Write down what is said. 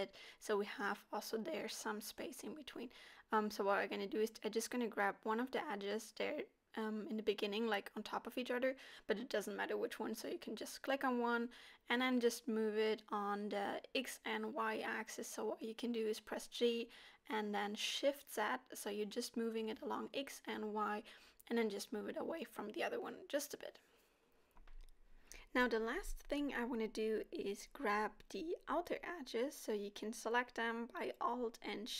so we have also there some space in between. So what I'm going to do is I'm just going to grab one of the edges there in the beginning, like on top of each other, but it doesn't matter which one, so you can just click on one and then just move it on the X and Y axis. So what you can do is press G and then Shift Z, so you're just moving it along X and Y, and then just move it away from the other one just a bit. Now the last thing I want to do is grab the outer edges, so you can select them by Alt and